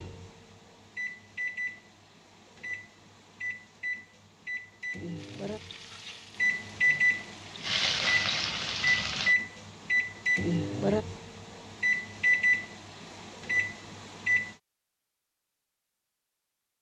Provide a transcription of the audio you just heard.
(no speech)